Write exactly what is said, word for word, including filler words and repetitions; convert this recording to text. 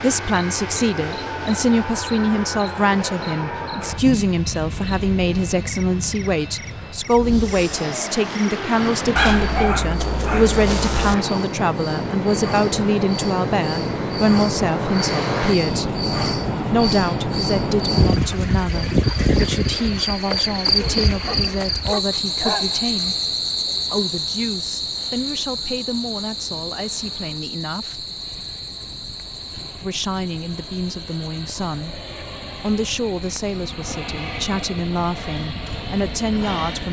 This plan succeeded, and Signor Pastrini himself ran to him, excusing himself for having made His Excellency wait, scolding the waiters, taking the candlestick from the porter, who was ready to pounce on the traveller, and was about to lead him to Albert, when Morcerf himself appeared. No doubt Cosette did belong to another, but should he, Jean Valjean, retain of Cosette all that he could retain? Oh, the deuce! Then we shall pay them more, that's all, I see plainly enough. Were shining in the beams of the morning sun. On the shore the sailors were sitting, chatting and laughing, and at ten yards from